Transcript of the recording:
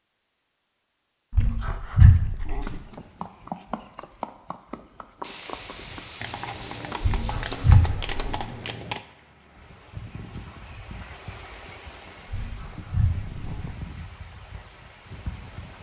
(no speech)